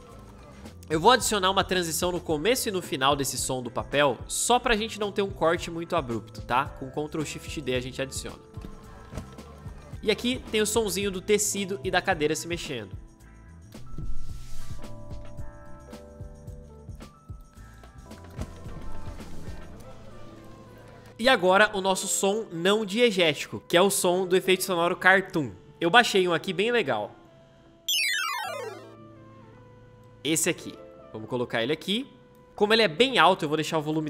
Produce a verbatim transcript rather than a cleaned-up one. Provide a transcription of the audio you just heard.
Eu vou adicionar uma transição no começo e no final desse som do papel, só pra gente não ter um corte muito abrupto, tá? Com control shift D a gente adiciona. E aqui tem o sonzinho do tecido e da cadeira se mexendo. E agora o nosso som não diegético, que é o som do efeito sonoro Cartoon. Eu baixei um aqui bem legal. Esse aqui. Vamos colocar ele aqui. Como ele é bem alto, eu vou deixar o volume